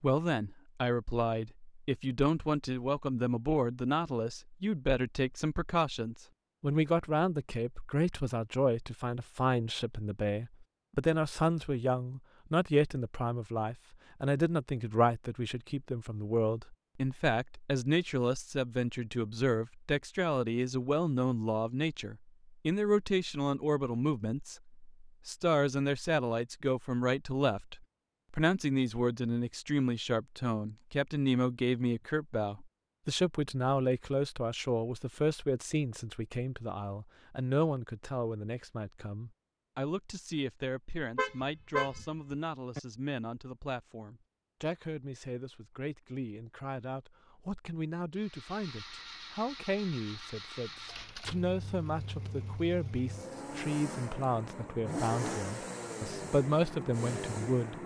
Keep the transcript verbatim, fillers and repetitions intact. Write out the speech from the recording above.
"Well then," I replied, "if you don't want to welcome them aboard the Nautilus, you'd better take some precautions." When we got round the Cape, great was our joy to find a fine ship in the bay. But then our sons were young, not yet in the prime of life, and I did not think it right that we should keep them from the world. In fact, as naturalists have ventured to observe, dextrality is a well-known law of nature. In their rotational and orbital movements, stars and their satellites go from right to left. Pronouncing these words in an extremely sharp tone, Captain Nemo gave me a curt bow. The ship which now lay close to our shore was the first we had seen since we came to the isle, and no one could tell when the next might come. I looked to see if their appearance might draw some of the Nautilus's men onto the platform. Jack heard me say this with great glee and cried out, "What can we now do to find it?" "How came you," said Fritz, "to know so much of the queer beasts, trees and plants that we have found here?" But most of them went to the wood.